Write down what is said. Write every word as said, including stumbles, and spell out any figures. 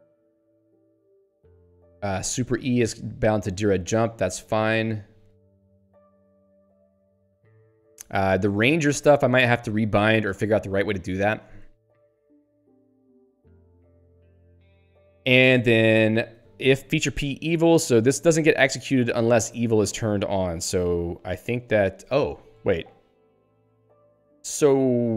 Uh, Super E is bound to do a jump. That's fine. Uh, the Ranger stuff, I might have to rebind or figure out the right way to do that. And then if feature P evil, so this doesn't get executed unless evil is turned on. So I think that, oh, wait. So